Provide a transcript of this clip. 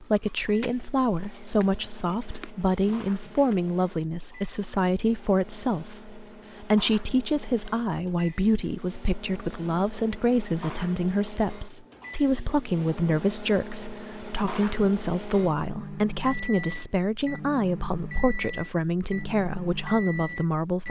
Like a tree in flower, so much soft, budding, informing loveliness is society for itself, and she teaches his eye why beauty was pictured with loves and graces attending her steps. He was plucking with nervous jerks, talking to himself the while, and casting a disparaging eye upon the portrait of Remington Kara which hung above the marble